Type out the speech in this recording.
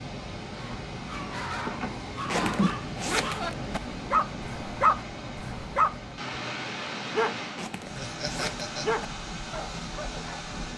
(no speech)